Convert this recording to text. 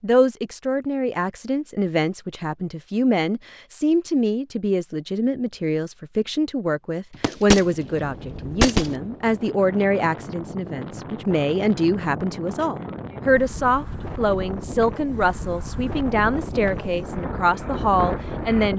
Those extraordinary accidents and events which happen to few men seemed to me to be as legitimate materials for fiction to work with, when there was a good object in using them, as the ordinary accidents and events which may and do happen to us all. Heard a soft, flowing, silken rustle sweeping down the staircase and across the hall, and then